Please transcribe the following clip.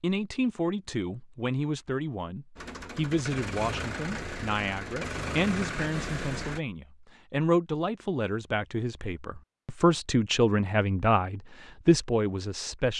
In 1842, when he was 31, he visited Washington, Niagara, and his parents in Pennsylvania, and wrote delightful letters back to his paper. The first 2 children having died, this boy was especially